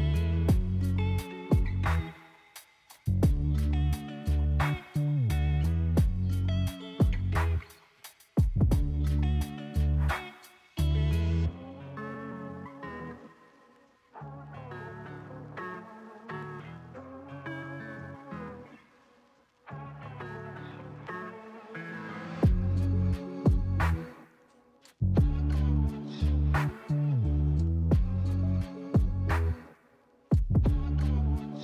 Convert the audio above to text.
(no speech)